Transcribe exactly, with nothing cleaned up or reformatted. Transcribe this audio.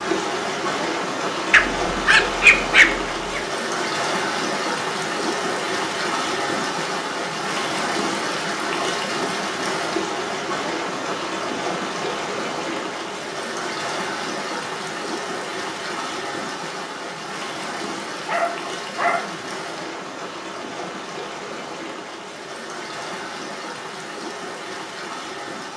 (no speech)